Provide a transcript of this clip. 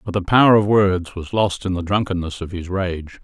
But the power of words was lost in the drunkenness of his rage.